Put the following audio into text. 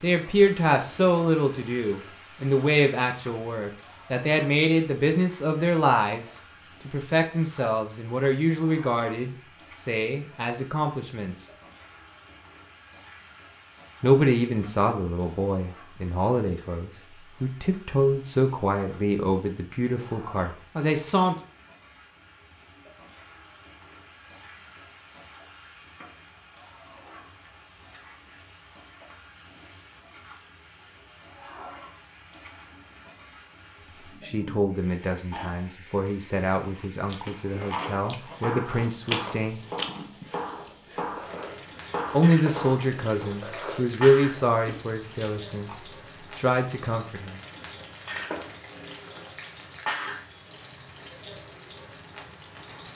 They appeared to have so little to do in the way of actual work that they had made it the business of their lives to perfect themselves in what are usually regarded, say, as accomplishments. Nobody even saw the little boy in holiday clothes who tiptoed so quietly over the beautiful carpet as I sauntered. She told him a dozen times before he set out with his uncle to the hotel where the prince was staying. Only the soldier cousin, who was really sorry for his carelessness, tried to comfort him.